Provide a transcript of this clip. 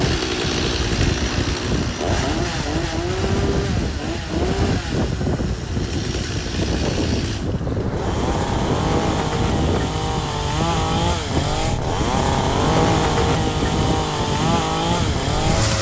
(no speech)